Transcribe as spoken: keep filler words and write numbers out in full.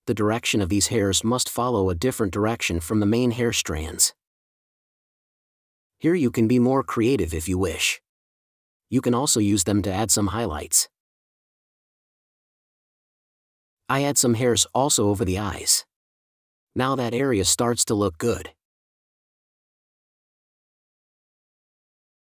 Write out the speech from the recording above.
the direction of these hairs must follow a different direction from the main hair strands. Here you can be more creative if you wish. You can also use them to add some highlights. I add some hairs also over the eyes. Now that area starts to look good.